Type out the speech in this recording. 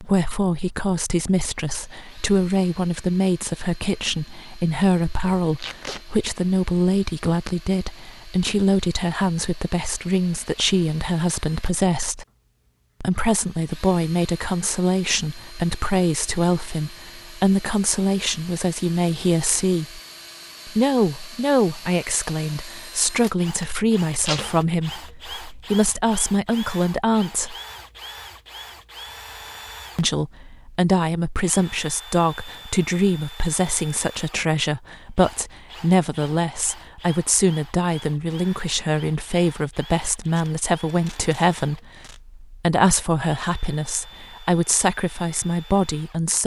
Wherefore he caused his mistress to array one of the maids of her kitchen in her apparel, which the noble lady gladly did, and she loaded her hands with the best rings that she and her husband possessed. And presently the boy made a consolation and praise to Elphin, and the consolation was as you may here see. "No, no," I exclaimed, struggling to free myself from him. "You must ask my uncle and aunt." And I am a presumptuous dog to dream of possessing such a treasure, but, nevertheless, I would sooner die than relinquish her in favour of the best man that ever went to heaven. And as for her happiness, I would sacrifice my body and soul